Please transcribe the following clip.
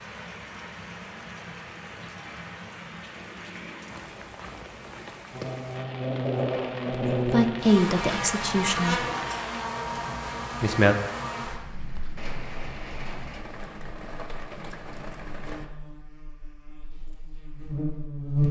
Find aid of the executioner. Miss Mel.